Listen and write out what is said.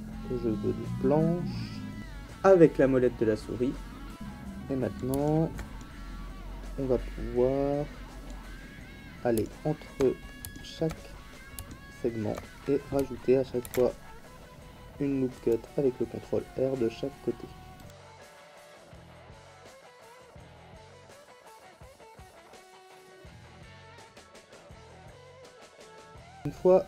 Et je veux des planches avec la molette de la souris. Et maintenant, on va pouvoir aller entre chaque segment et rajouter à chaque fois une loop cut avec le CTRL R de chaque côté. Une fois